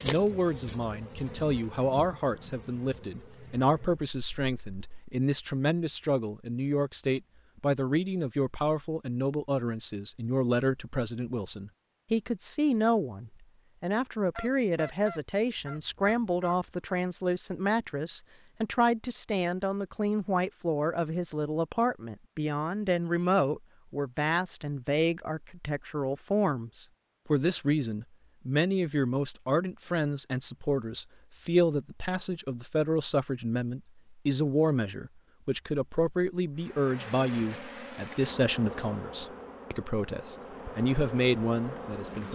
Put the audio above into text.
No words of mine can tell you how our hearts have been lifted and our purposes strengthened in this tremendous struggle in New York State by the reading of your powerful and noble utterances in your letter to President Wilson. He could see no one, and after a period of hesitation scrambled off the translucent mattress and tried to stand on the clean white floor of his little apartment. Beyond and remote were vast and vague architectural forms. For this reason, many of your most ardent friends and supporters feel that the passage of the federal suffrage amendment is a war measure which could appropriately be urged by you at this session of Congress. Make a protest, and you have made one that has been